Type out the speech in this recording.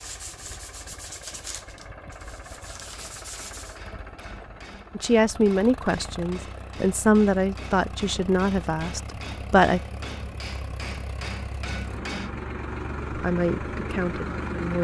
She asked me many questions, and some that I thought she should not have asked, but I might have counted.